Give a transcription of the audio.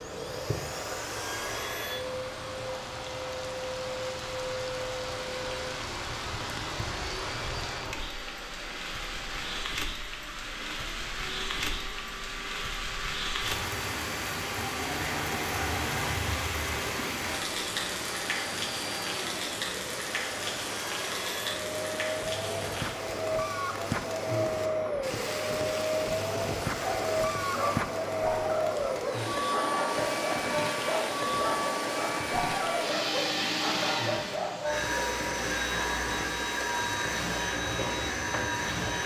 (no speech)